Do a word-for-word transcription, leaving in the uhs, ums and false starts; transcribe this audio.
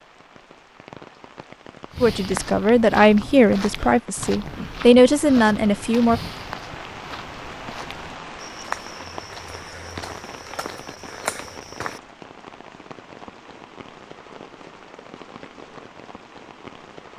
Were to discover that I am here in this privacy. They notice a nun and a few more.